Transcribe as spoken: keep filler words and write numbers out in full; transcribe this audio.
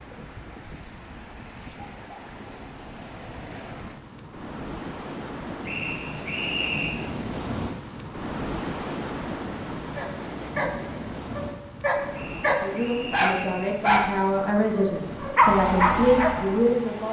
You will, in a direct encounter, a resident, so that in sleep you will, as a